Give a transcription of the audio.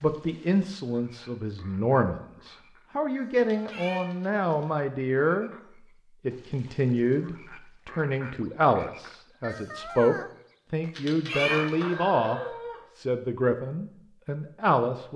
but the insolence of his Normans. "How are you getting on now, my dear?" it continued, turning to Alice as it spoke. "Think you'd better leave off," said the Gryphon, and Alice